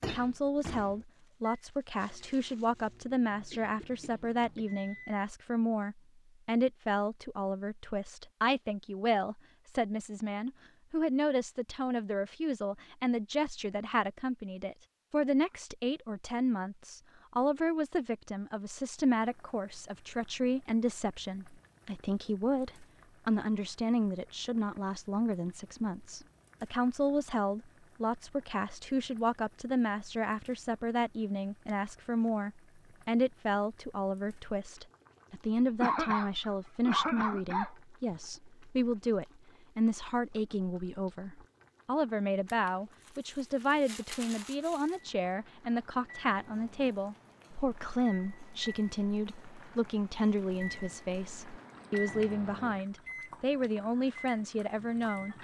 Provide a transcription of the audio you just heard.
Council was held. Lots were cast who should walk up to the master after supper that evening and ask for more, and it fell to Oliver Twist. "I think you will," said Mrs. Mann, who had noticed the tone of the refusal and the gesture that had accompanied it. For the next 8 or 10 months, Oliver was the victim of a systematic course of treachery and deception. "I think he would, on the understanding that it should not last longer than 6 months. A council was held. Lots were cast who should walk up to the master after supper that evening and ask for more, and it fell to Oliver Twist. "At the end of that time I shall have finished my reading. Yes, we will do it, and this heart aching will be over." Oliver made a bow, which was divided between the beetle on the chair and the cocked hat on the table. "Poor Clem," she continued, looking tenderly into his face. He was leaving behind. They were the only friends he had ever known,